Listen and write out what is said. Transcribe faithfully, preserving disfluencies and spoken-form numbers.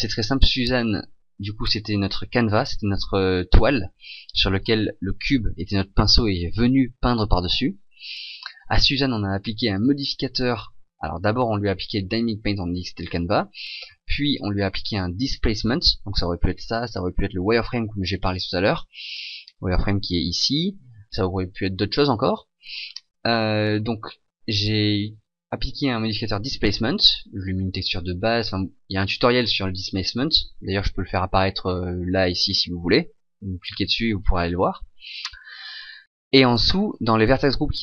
c'est très simple. Suzanne, du coup, c'était notre canevas, c'était notre euh, toile sur lequel le cube était notre pinceau et est venu peindre par-dessus. À Suzanne, on a appliqué un modificateur. Alors d'abord, on lui a appliqué Dynamic Paint, on dit que c'était le canevas. Puis, on lui a appliqué un Displacement. Donc ça aurait pu être ça, ça aurait pu être le Wireframe comme j'ai parlé tout à l'heure. Wireframe qui est ici. Ça aurait pu être d'autres choses encore. Euh, donc, j'ai appliqué un modificateur Displacement. Je lui ai mis une texture de base. Enfin, il y a un tutoriel sur le Displacement. D'ailleurs, je peux le faire apparaître euh, là, ici, si vous voulez. Vous cliquez dessus et vous pourrez aller le voir. Et en dessous, dans les vertex group qui